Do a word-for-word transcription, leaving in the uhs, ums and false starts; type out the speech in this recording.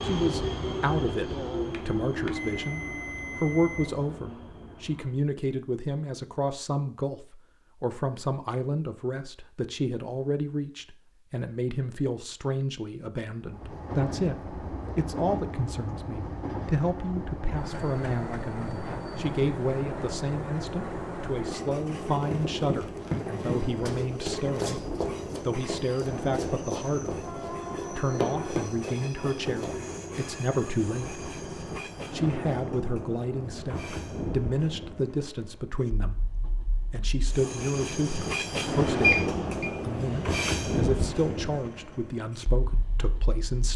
She was out of it. To Marcher's vision, her work was over. She communicated with him as across some gulf, or from some island of rest that she had already reached, and it made him feel strangely abandoned. That's it. It's all that concerns me, to help you to pass for a man like another. She gave way at the same instant to a slow, fine shudder, and though he remained staring, though he stared in fact but the harder, turned off and regained her chair. It's never too late. She had, with her gliding step, diminished the distance between them, and she stood nearer to him, close to him, a minute, as if still charged with the unspoken, took place instead.